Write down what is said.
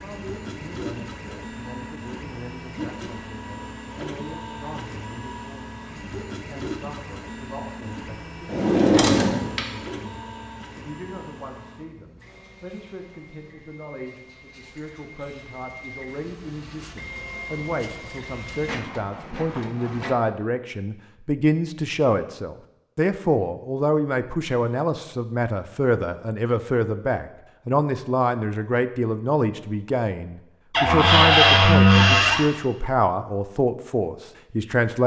do not at once see them. Let us rest content with the knowledge that the spiritual prototype is already in existence, and wait till some circumstance pointing in the desired direction begins to show itself. Therefore, although we may push our analysis of matter further and ever further back, and on this line there is a great deal of knowledge to be gained, we shall find that the point at which spiritual power or thought force is translated